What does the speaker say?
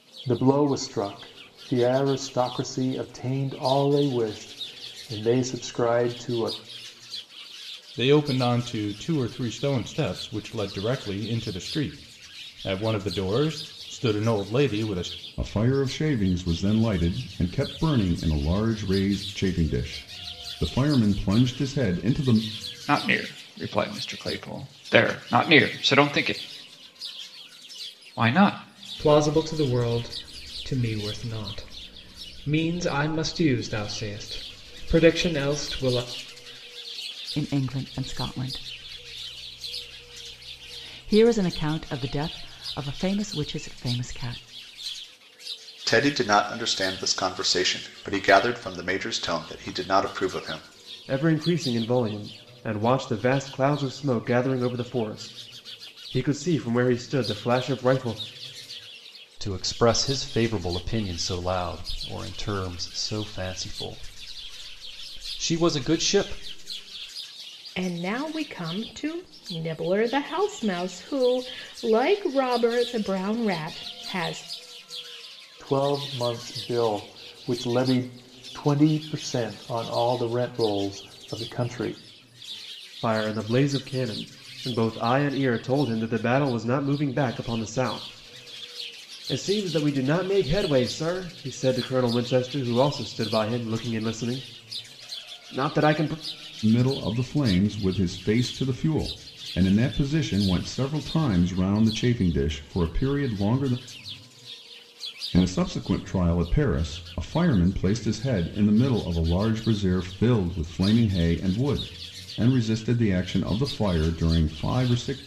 The blow was struck. The aristocracy obtained all they wished, and they subscribed to a... They opened onto 2 or 3 stone steps which led directly into the street. At one of the doors stood an old lady with a fire of shavings was then lighted and kept burning in a large raised chafing dish. The fireman plunged his head into the... Not near, replied Mr. Claypole. There, not near, so don't think it. Why not? Plausible to the world, to me worth naught. Means I must use, thou sayest. Prediction else will... In England and Scotland. Here is an account of the death of a famous witch's famous cat. Teddy did not understand this conversation, but he gathered from the Major's tone that he did not approve of him. Ever increasing in volume, and watched the vast clouds of smoke gathering over the forest. He could see from where he stood the flash of rifle. To express his favorable opinion so loud, or in terms so fanciful. She was a good ship. And now we come to Nibbler the house mouse, who, like Robber the brown rat, has 12 months' bill, which levied 20% on all the rent rolls of the country. Fire and the blaze of cannon, and both eye and ear told him that the battle was not moving back upon the south. It seems that we do not make headway, sir, he said to Colonel Winchester, who also stood by him, looking and listening. Not that I can... middle of the flames with his face to the fuel, and in that position went several times round the chafing dish for a period longer than... In a subsequent trial at Paris, a fireman placed his head in the middle of a large brazier filled with flaming hay and wood, and resisted the action of the fire during 5 or 6